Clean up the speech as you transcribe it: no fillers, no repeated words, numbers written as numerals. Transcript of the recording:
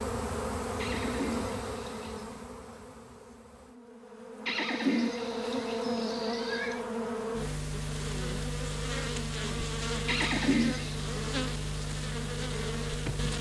(no speech)